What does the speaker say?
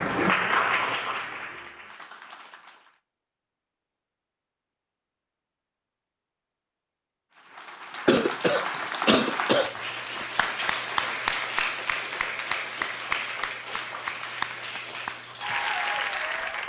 (no speech)